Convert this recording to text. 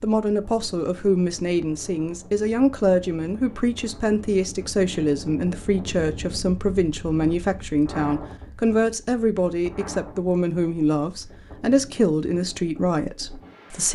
The modern apostle of whom Miss Naden sings is a young clergyman who preaches pantheistic socialism in the Free Church of some provincial manufacturing town, converts everybody except the woman whom he loves, and is killed in a street riot.